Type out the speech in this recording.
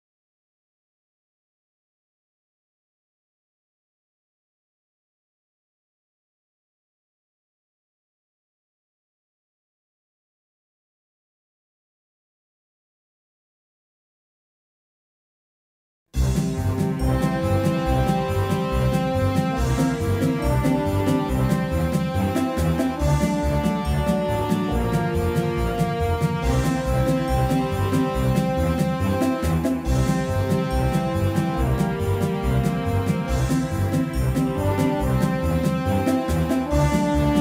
(no speech)